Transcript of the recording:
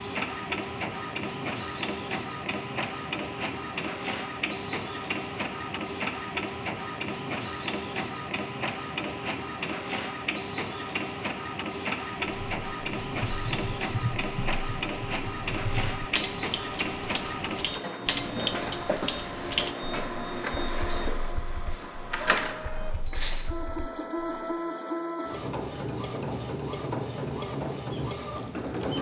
(no speech)